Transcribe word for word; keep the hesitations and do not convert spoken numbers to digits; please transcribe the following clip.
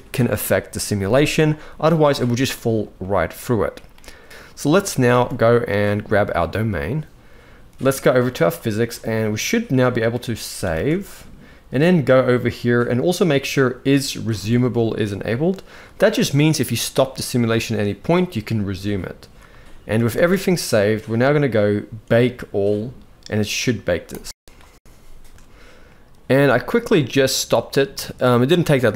can affect the simulation, otherwise it will just fall right through it. So let's now go and grab our domain. Let's go over to our physics, and we should now be able to save, and then go over here and also make sure is resumable is enabled. That just means if you stop the simulation at any point, you can resume it. And with everything saved, we're now going to go bake all, and it should bake this. And I quickly just stopped it. Um, it didn't take that